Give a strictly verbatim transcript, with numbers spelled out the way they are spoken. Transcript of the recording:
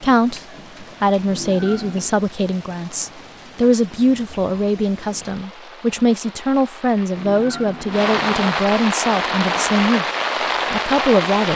"Count," added Mercédès with a supplicating glance, "there is a beautiful Arabian custom which makes eternal friends of those who have together eaten bread and salt under the same roof. A couple of robbers